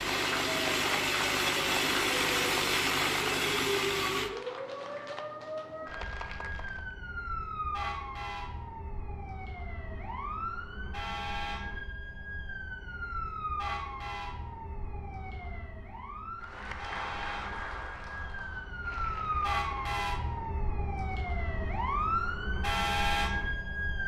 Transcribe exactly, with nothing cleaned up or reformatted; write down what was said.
(no speech)